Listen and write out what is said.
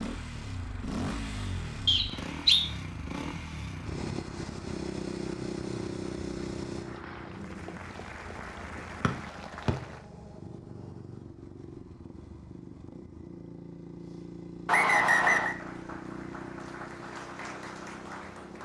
(no speech)